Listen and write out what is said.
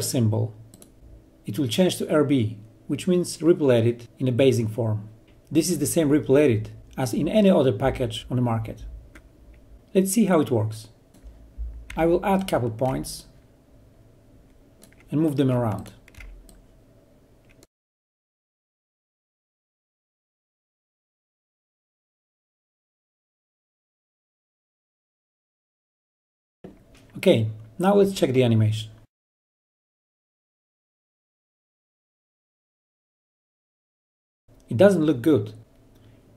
symbol. It will change to RB, which means ripple edit in a basing form. This is the same ripple edit as in any other package on the market. Let's see how it works. I will add a couple points and move them around. Okay, now let's check the animation. It doesn't look good.